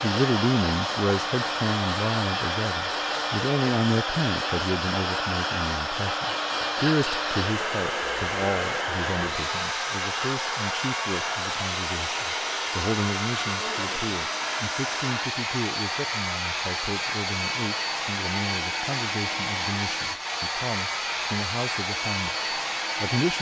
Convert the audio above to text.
The little demons were as headstrong and violent as ever. It was only on their parents that he had been able to make any impression. Dearest to his heart of all his undertakings was the first and chief work of the congregation, the holding of missions to the poor. In 1652 it was recognized by Pope Urban VIII under the name of the Congregation of the Mission, and promised in the house of the founder. A condition